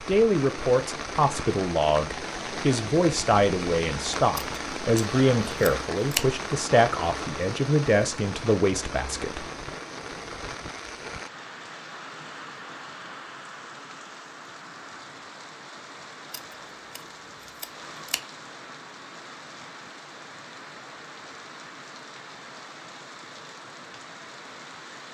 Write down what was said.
Daily reports hospital log. His voice died away and stopped as Briam carefully pushed the stack off the edge of the desk into the wastebasket.